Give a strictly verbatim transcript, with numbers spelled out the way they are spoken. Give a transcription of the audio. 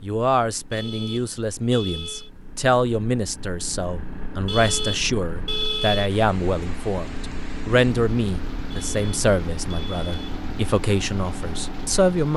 You are spending useless millions. Tell your ministers so, and rest assured that I am well informed. Render me the same service, my brother, if occasion offers. Serve your